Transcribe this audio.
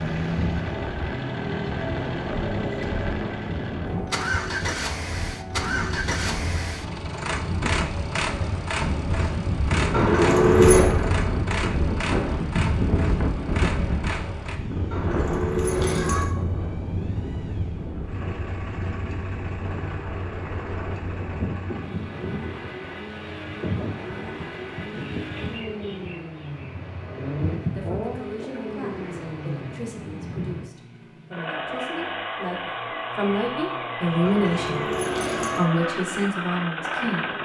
From lightning, illumination, on which his sense of honor was keen.